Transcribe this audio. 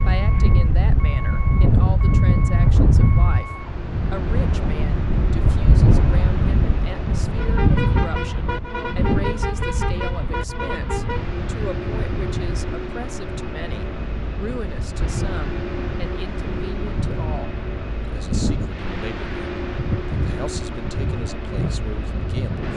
By acting in that manner in all the transactions of life, a rich man diffuses around him an atmosphere of corruption and raises the scale of expense to a point which is oppressive to many, ruinous to some, and inconvenient to all. There's a secret in the neighborhood that the house has been taken as a place where we can gamble